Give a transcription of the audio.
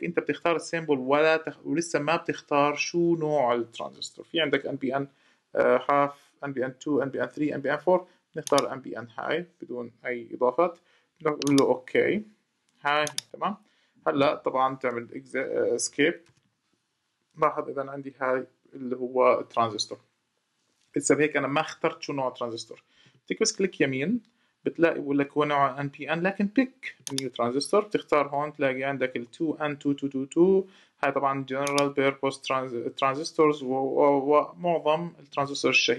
انت بتختار السيمبل ولسه ما بتختار شو نوع الترانزستور. في عندك NPN half NPN2 NPN3 NPN4 نختار NPN هاي بدون اي اضافات، نقول له اوكي هاي تمام. هلا طبعا تعمل اسكيب، لاحظ اذا عندي هاي اللي هو الترانزستور. لسه بهيك انا ما اخترت شو نوع الترانزستور. بدك بس كليك يمين بتلاقي بقول لك هو نوع NPN، لكن بيك نيو ترانزستور بتختار هون تلاقي عندك ال 2N2222. هاي طبعا جنرال بيربوس ترانزستورز، ومعظم الترانزستور الشهير